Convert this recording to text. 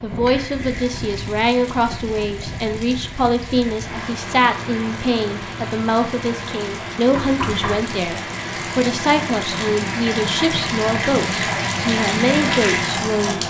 The voice of Odysseus rang across the waves and reached Polyphemus as he sat in pain at the mouth of his cave. No hunters went there, for the Cyclops owned neither ships nor boats. He had many boats rowing